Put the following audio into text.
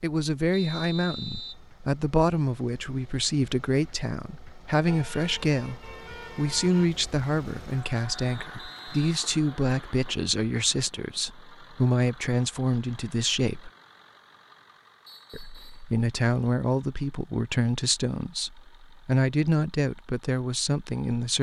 It was a very high mountain, at the bottom of which we perceived a great town. Having a fresh gale, we soon reached the harbor and cast anchor. These two black bitches are your sisters, whom I have transformed into this shape, in a town where all the people were turned to stones, and I did not doubt but there was something in the